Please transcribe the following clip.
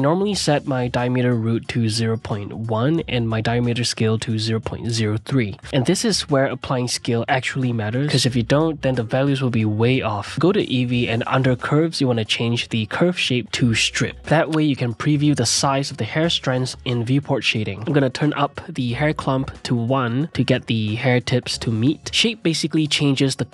Normally set my diameter root to 0.1 and my diameter scale to 0.03. And this is where applying scale actually matters, because if you don't, then the values will be way off. Go to Eevee, and under curves, you want to change the curve shape to strip. That way you can preview the size of the hair strands in viewport shading. I'm going to turn up the hair clump to 1 to get the hair tips to meet. Shape basically changes the